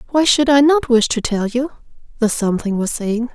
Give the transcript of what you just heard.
"Why should I not wish to tell you?" the something was saying.